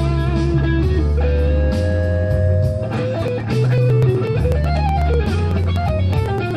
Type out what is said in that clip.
(no speech)